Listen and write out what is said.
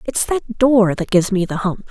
It's that door that gives me the hump.